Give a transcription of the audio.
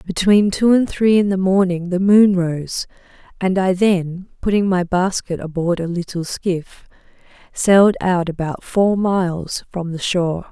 Between 2 and 3 in the morning the moon rose, and I then, putting my basket aboard a little skiff, sailed out about 4 miles from the shore.